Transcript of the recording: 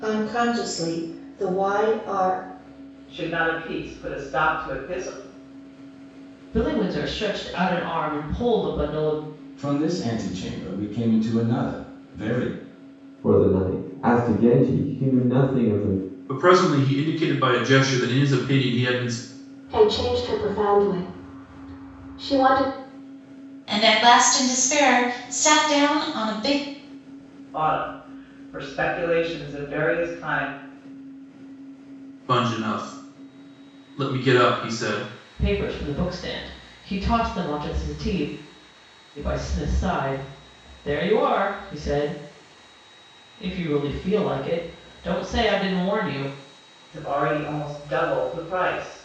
Unconsciously, the YR should not have peace put a stop to abysm. Billy Windsor stretched out an arm and pulled a bundle of... From this antechamber, we came into another, very... For the night. As to Genji, he knew nothing of him. But presently he indicated by a gesture that in his opinion he had been... And changed her profoundly. She wanted... And at last in despair, sat down on a big... Autumn, for speculations of various kinds. Sponge enough. Let me get up, he said. Papers from the bookstand. He tossed them off at his teeth. By Smith's side. There you are, he said. If you really feel like it, don't say I didn't warn you. It's already almost double the price.